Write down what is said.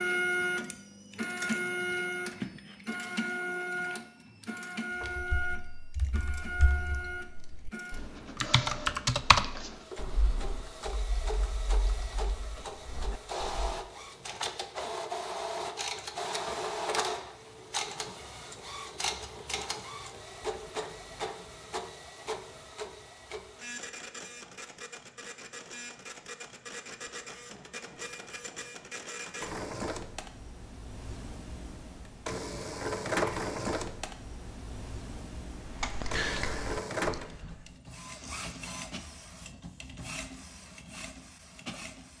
(no speech)